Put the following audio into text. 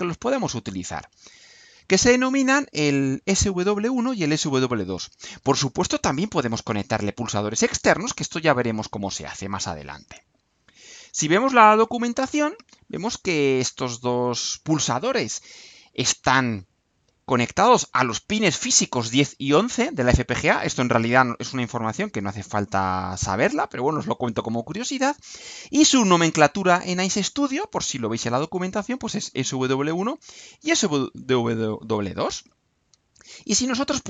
los podemos utilizar, que se denominan el SW1 y el SW2. Por supuesto, también podemos conectarle pulsadores externos, que esto ya veremos cómo se hace más adelante. Si vemos la documentación, vemos que estos dos pulsadores están conectados a los pines físicos 10 y 11 de la FPGA. Esto en realidad es una información que no hace falta saberla, pero bueno, os lo cuento como curiosidad. Y su nomenclatura en Ice Studio, por si lo veis en la documentación, pues es SW1 y SW2. Y si nosotros